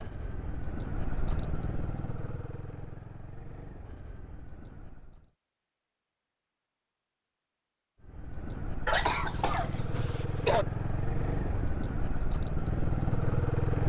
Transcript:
(no speech)